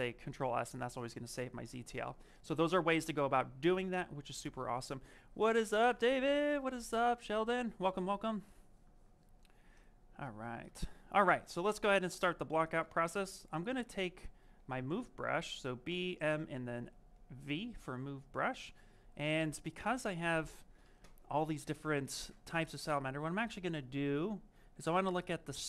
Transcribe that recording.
say Control S, and that's always going to save my ZTL. So those are ways to go about doing that, which is super awesome. What is up, David? What is up, Sheldon? Welcome, welcome. All right, so let's go ahead and start the block out process. I'm going to take my move brush, so B, M, and then V for move brush. And because I have all these different types of salamander, what I'm actually going to do is I want to look at the